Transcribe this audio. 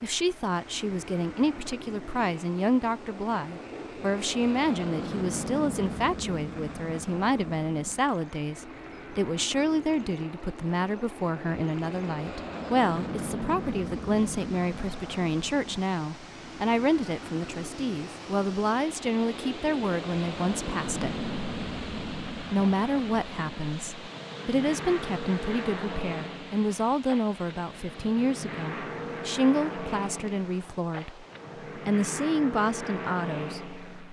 If she thought she was getting any particular prize in young Dr. Bly, or if she imagined that he was still as infatuated with her as he might have been in his salad days, it was surely their duty to put the matter before her in another light. Well, it's the property of the Glen St. Mary Presbyterian Church now, and I rented it from the trustees. Well, the Blys generally keep their word when they've once passed it, no matter what happens. But it has been kept in pretty good repair, and was all done over about 15 years ago. Shingled, plastered, and refloored. And the seeing Boston autos,